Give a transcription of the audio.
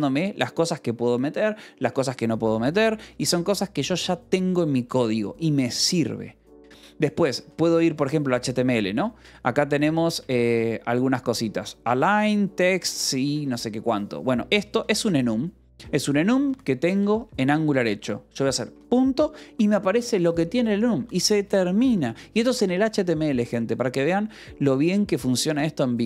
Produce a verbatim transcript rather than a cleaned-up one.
las cosas que puedo meter, las cosas que no puedo meter, y son cosas que yo ya tengo en mi código y me sirve. Después puedo ir, por ejemplo, a H T M L, ¿no? Acá tenemos eh, algunas cositas. Align, text y no sé qué cuánto. Bueno, esto es un enum. Es un enum que tengo en Angular hecho. Yo voy a hacer punto y me aparece lo que tiene el enum y se termina. Y esto es en el H T M L, gente, para que vean lo bien que funciona esto en Vue.